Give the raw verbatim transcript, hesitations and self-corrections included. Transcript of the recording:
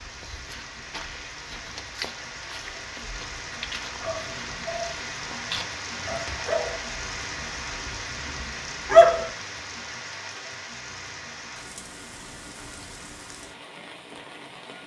(no speech)